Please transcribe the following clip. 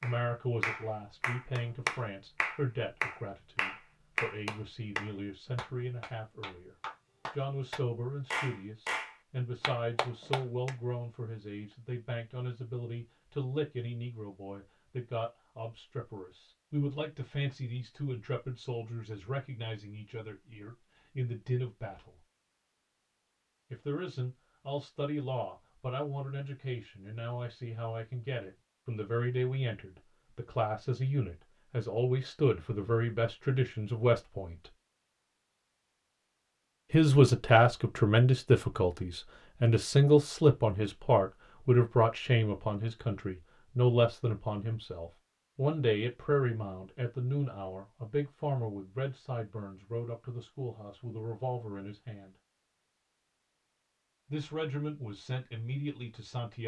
America was at last repaying to France her debt of gratitude for aid received nearly a century and a half earlier. John was sober and studious, and besides was so well grown for his age that they banked on his ability to lick any Negro boy that got obstreperous. We would like to fancy these two intrepid soldiers as recognizing each other here in the din of battle. If there isn't, I'll study law, but I want an education, and now I see how I can get it. From the very day we entered, the class as a unit has always stood for the very best traditions of West Point. His was a task of tremendous difficulties, and a single slip on his part would have brought shame upon his country, no less than upon himself. One day at Prairie Mound, at the noon hour, a big farmer with red sideburns rode up to the schoolhouse with a revolver in his hand. This regiment was sent immediately to Santiago